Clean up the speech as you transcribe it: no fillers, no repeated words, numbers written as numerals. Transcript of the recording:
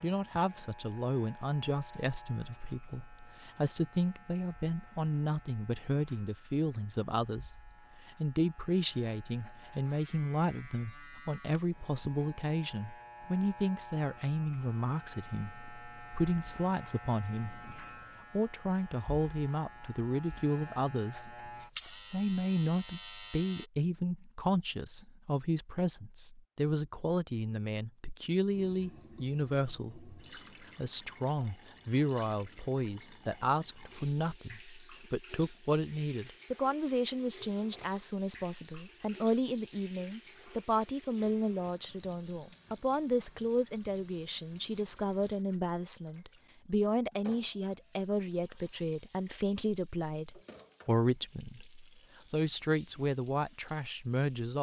Do not have such a low and unjust estimate of people as to think they are bent on nothing but hurting the feelings of others, and depreciating and making light of them on every possible occasion. When he thinks they are aiming remarks at him, putting slights upon him, or trying to hold him up to the ridicule of others, they may not be even conscious of his presence. There was a quality in the man peculiarly universal, a strong, virile poise that asked for nothing but took what it needed. The conversation was changed as soon as possible, and early in the evening the party from Milner Lodge returned home. Upon this close interrogation she discovered an embarrassment beyond any she had ever yet betrayed, and faintly replied, "For Richmond, those streets where the white trash merges